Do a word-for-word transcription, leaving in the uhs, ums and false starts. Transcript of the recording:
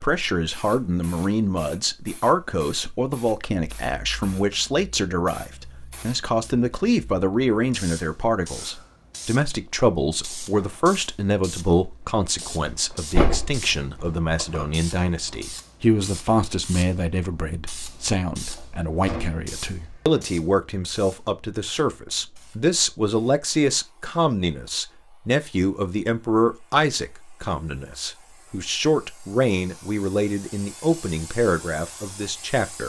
Pressures harden the marine muds, the arkose, or the volcanic ash from which slates are derived, and has caused them to cleave by the rearrangement of their particles. Domestic troubles were the first inevitable consequence of the extinction of the Macedonian dynasty. He was the fastest mare they'd ever bred, sound, and a weight carrier too. Ability worked himself up to the surface. This was Alexius Comnenus, nephew of the Emperor Isaac Comnenus, whose short reign we related in the opening paragraph of this chapter.